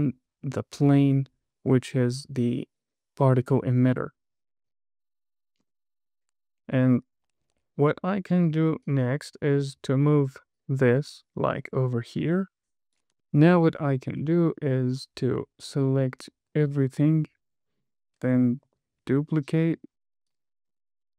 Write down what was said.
the plane, which is the particle emitter. And what I can do next is to move this like over here. Now what I can do is to select everything, then duplicate,